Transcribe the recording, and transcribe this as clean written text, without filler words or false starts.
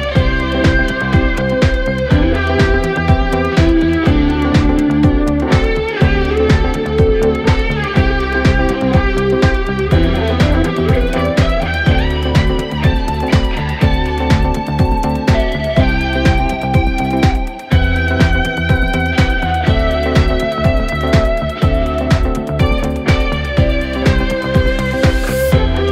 (no speech)